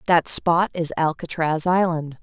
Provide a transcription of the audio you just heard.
That spot is Alcatraz Island.